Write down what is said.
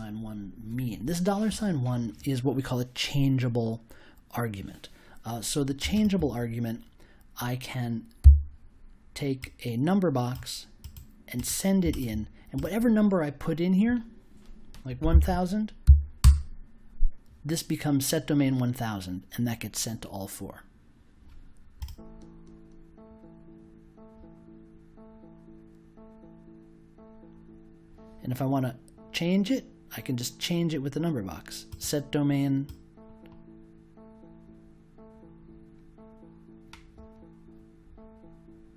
$1 mean? This $1 is what we call a changeable argument. So the changeable argument, I can take a number box and send it in, and whatever number I put in here, like 1000, this becomes set domain 1000, and that gets sent to all 4. And if I want to change it, I can just change it with the number box. Set domain